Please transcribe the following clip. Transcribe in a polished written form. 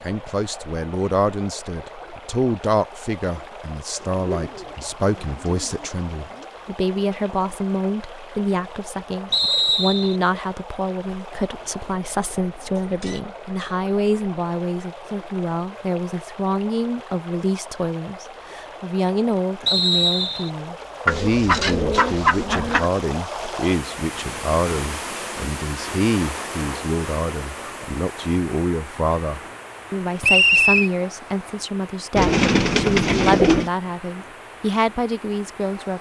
came close to where Lord Arden stood, a tall dark figure in the starlight, and spoke in a voice that trembled. The baby at her bosom moaned, in the act of sucking. One knew not how the poor woman could supply sustenance to another being. In the highways and byways of Clerkenwell there was a thronging of released toilers, of young and old, of male and female. For he who was called Richard Harding is Richard Arden, and it is he who is Lord Arden, and not you or your father. By sight for some years, and since her mother's death, she was beloved when that happened. He had by degrees grown to